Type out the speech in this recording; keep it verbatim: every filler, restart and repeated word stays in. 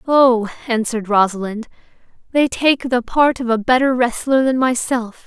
"Oh," answered Rosalind, "they take the part of a better wrestler than myself.